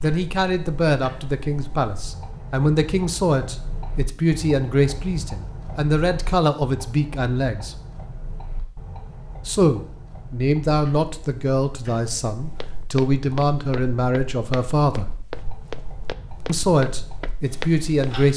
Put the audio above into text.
Then he carried the bird up to the king's palace, and when the king saw it, its beauty and grace pleased him, and the red colour of its beak and legs. So, name thou not the girl to thy son, till we demand her in marriage of her father. He saw it, its beauty and grace